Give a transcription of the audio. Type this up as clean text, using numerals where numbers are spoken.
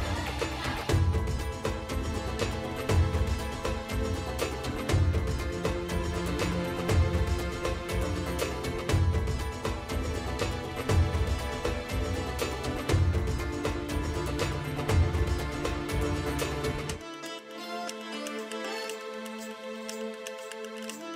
(no speech)